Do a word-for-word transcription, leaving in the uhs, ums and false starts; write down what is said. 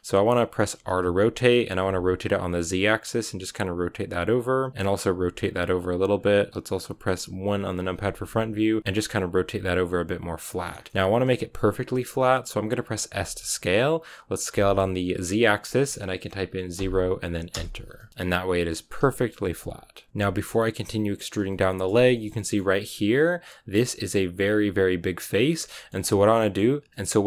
So I want to press R to rotate, and I want to rotate it on the Z axis and just kind of rotate that over, and also rotate that over a little bit. Let's also press one on the numpad for front view and just kind of rotate that over a bit more flat. Now I want to make it perfectly flat, so I'm going to press S to scale. Let's scale it on the Z axis, and I can type in zero and then enter. And that way it is perfectly flat. Now before I continue extruding down the leg, you can see right here, this is a very, very big face. And so what I want to do, and so